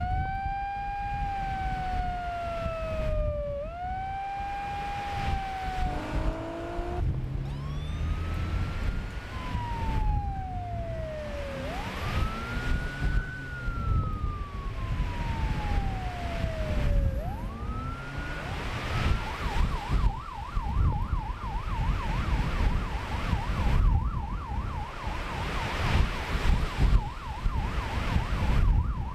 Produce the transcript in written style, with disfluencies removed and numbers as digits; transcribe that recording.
(no speech)